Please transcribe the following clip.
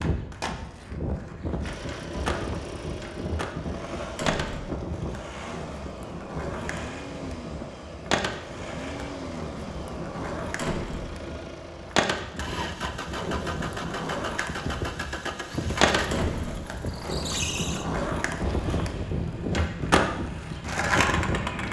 (no speech)